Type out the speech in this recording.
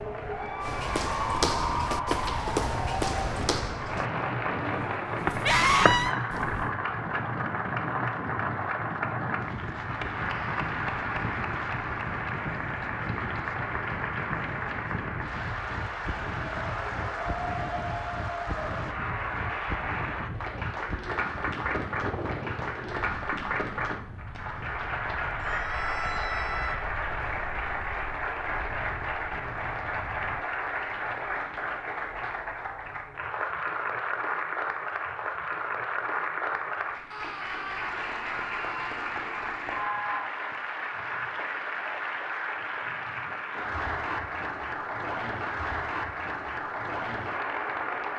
(no speech)